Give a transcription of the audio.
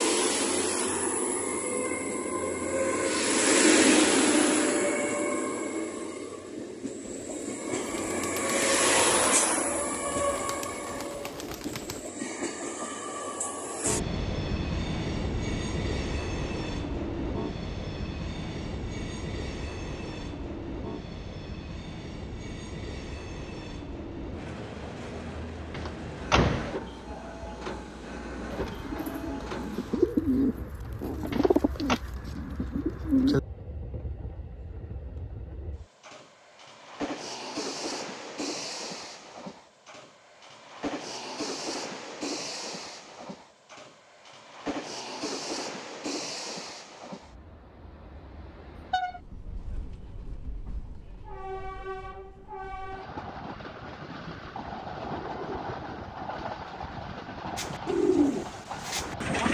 (no speech)